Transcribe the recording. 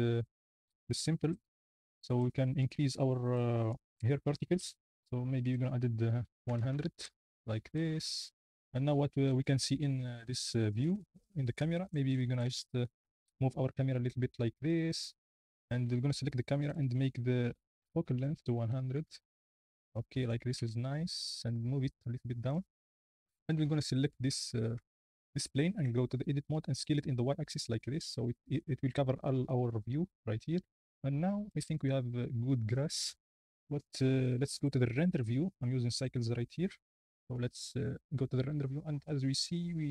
simple, so we can increase our hair particles. So maybe we're gonna add 100 like this. And now what we can see in this view in the camera, maybe we're gonna just move our camera a little bit like this, and we're gonna select the camera and make the focal length to 100. Okay, like this is nice, and move it a little bit down. And we're gonna select this this plane and go to the edit mode and scale it in the y-axis like this, so it will cover all our view right here. And now I think we have good grass. But let's go to the render view. I'm using cycles right here. So let's go to the render view, and as we see,